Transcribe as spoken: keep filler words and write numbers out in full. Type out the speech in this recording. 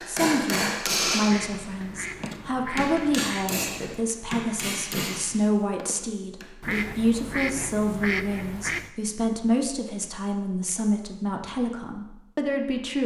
Some of you, my little friends, have probably heard that this Pegasus was a snow-white steed with beautiful silvery wings who spent most of his time on the summit of Mount Helicon. Whether it be true